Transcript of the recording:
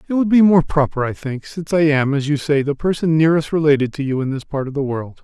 It would be more proper, I think, since I am, as you say, the person nearest related to you in this part of the world.